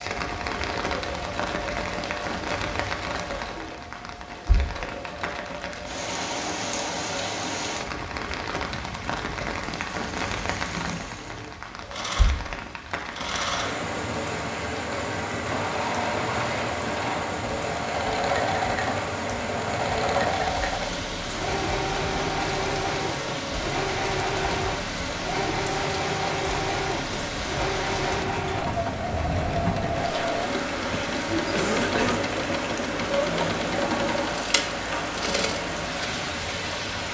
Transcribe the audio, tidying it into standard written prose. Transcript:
(no speech)